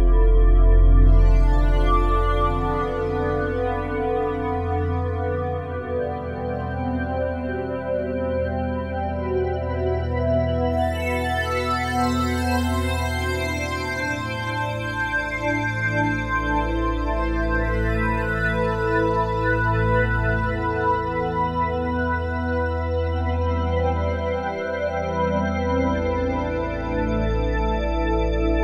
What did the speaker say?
(no speech)